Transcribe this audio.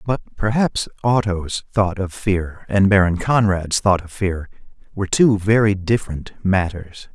But perhaps Otto's thought of fear and Baron Conrad's thought of fear were two very different matters.